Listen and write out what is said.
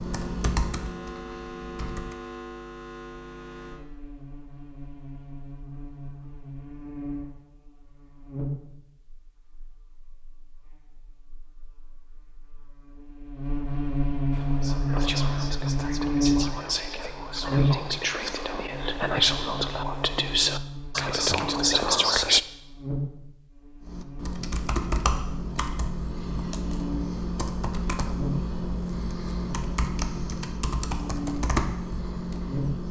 Just that someone saying it was waiting to treat it in the end, and I shall not allow him to do so. I belong to Mr. Curtis.